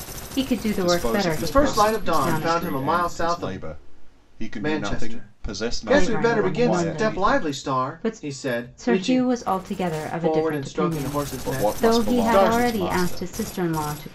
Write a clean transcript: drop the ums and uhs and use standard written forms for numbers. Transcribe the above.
He could do the work better. The first light of dawn found him a mile south of he could Manchester. Guess we'd better begin Step Lively, Star, he said. Sir Hugh was altogether of a different opinion. Though he had already asked his sister-in-law to